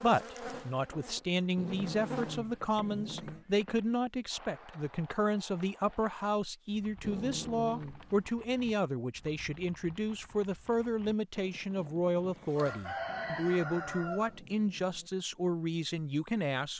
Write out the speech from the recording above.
But, notwithstanding these efforts of the Commons, they could not expect the concurrence of the Upper House either to this law or to any other which they should introduce for the further limitation of royal authority, agreeable to what injustice or reason you can ask,